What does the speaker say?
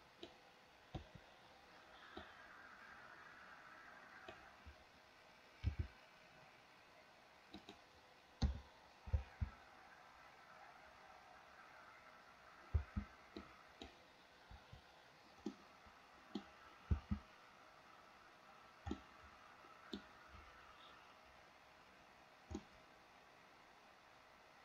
(no speech)